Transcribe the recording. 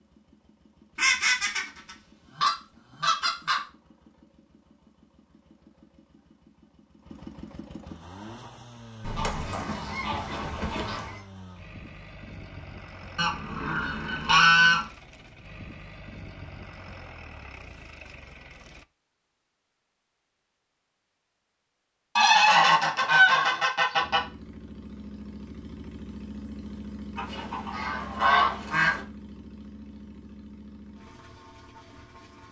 (no speech)